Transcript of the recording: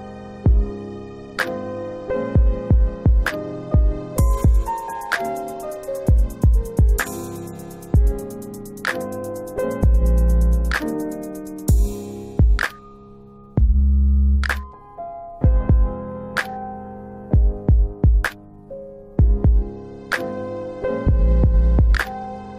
(no speech)